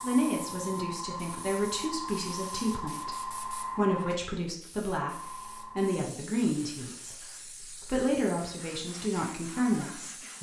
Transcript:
Linnaeus was induced to think that there were two species of tea plant, one of which produced the black and the other the green teas. But later observations do not confirm this.